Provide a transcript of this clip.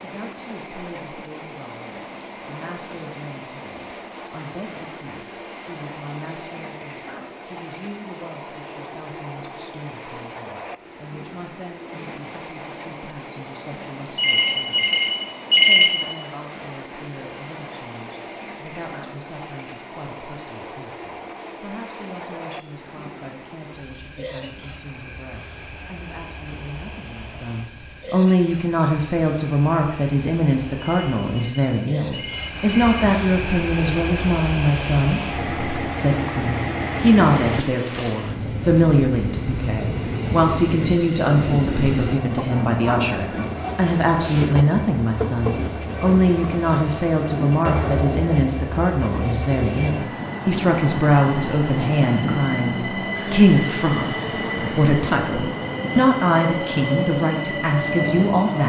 Now to play the fourth volume, The Master of Mankind, on Bed Equity, who was my master to resume the wealth which your countenance bestowed upon him, and which my family would be happy to see pass into such illustrious hands. The face of Anne of Austria appeared a little changed, but that was from sufferings of quite a personal character. Perhaps the alteration was caused by the cancer which had begun to consume her breast. I have absolutely nothing, my son. Only you cannot have failed to remark that His Eminence the Cardinal is very ill. Is not that your opinion as well as mine, my son? Said the Queen. He nodded, therefore, familiarly to Fouquet, whilst he continued to unfold the paper given to him by the usher. I have absolutely nothing, my son. Only you cannot have failed to remark that His Eminence the Cardinal is very ill. He struck his brow with his open hand, crying, King of France, what a title! Not I the king the right to ask of you all that?